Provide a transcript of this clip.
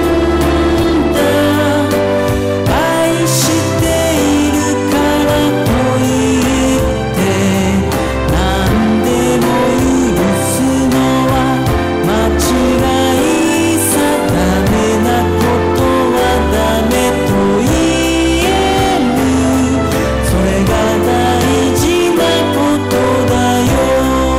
(no speech)